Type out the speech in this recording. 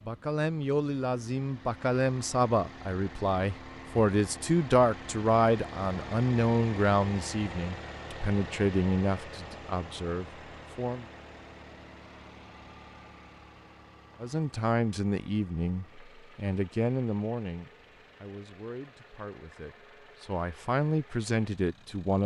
Bakalem yoli lazim bakalem saba, I reply, for it is too dark to ride on unknown ground this evening, penetrating enough to observe form. A dozen times in the evening, and again in the morning, I was worried to part with it, so I finally presented it to one